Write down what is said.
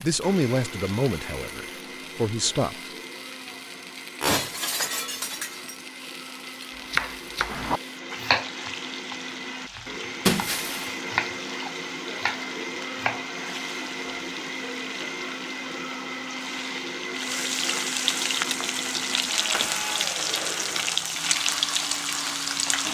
This only lasted a moment, however, for he stopped.